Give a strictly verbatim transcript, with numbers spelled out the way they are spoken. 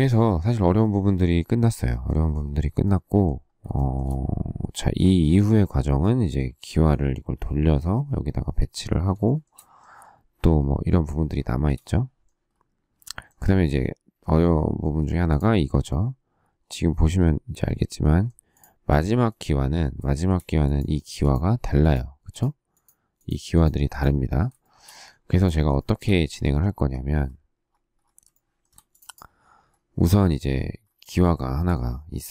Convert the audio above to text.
그래서 사실 어려운 부분들이 끝났어요. 어려운 부분들이 끝났고 어, 자, 이 이후의 과정은 이제 기화를 이걸 돌려서 여기다가 배치를 하고 또 뭐 이런 부분들이 남아있죠. 그 다음에 이제 어려운 부분 중에 하나가 이거죠. 지금 보시면 이제 알겠지만 마지막 기화는 마지막 기화는 이 기화가 달라요. 그쵸? 이 기화들이 다릅니다. 그래서 제가 어떻게 진행을 할 거냐면 우선 이제 기화가 하나가 있어요.